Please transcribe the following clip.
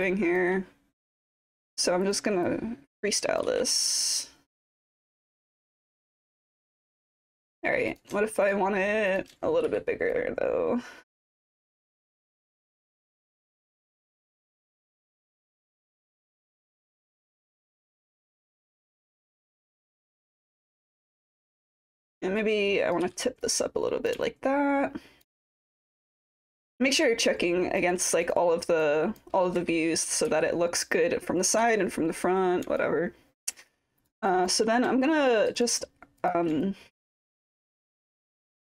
doing here. So I'm just gonna freestyle this. Alright, what if I want it a little bit bigger though? And maybe I want to tip this up a little bit like that. Make sure you're checking against like all of the views so that it looks good from the side and from the front, whatever. So then I'm gonna just